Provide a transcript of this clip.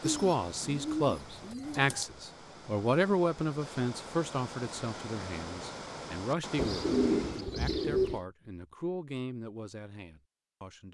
The squaws seized clubs, axes, or whatever weapon of offense first offered itself to their hands, and rushed eagerly to act their part in the cruel game that was at hand.